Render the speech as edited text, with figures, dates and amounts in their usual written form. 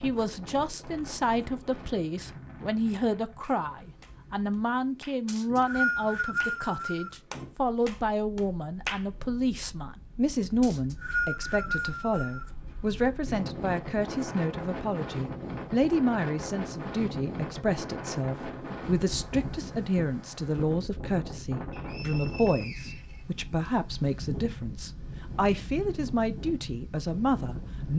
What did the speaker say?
He was just in sight of the place when he heard a cry, and a man came running out of the cottage, followed by a woman and a policeman. Mrs. Norman, expected to follow, was represented by a courteous note of apology. Lady Myrie's sense of duty expressed itself with the strictest adherence to the laws of courtesy from a boy's, which perhaps makes a difference. "I feel it is my duty as a mother